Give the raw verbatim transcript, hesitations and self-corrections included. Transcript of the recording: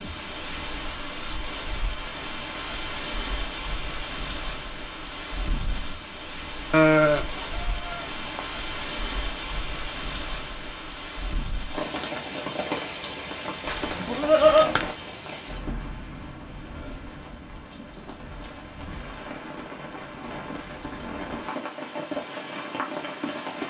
Uh,